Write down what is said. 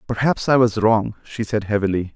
"Perhaps I was wrong," she said heavily.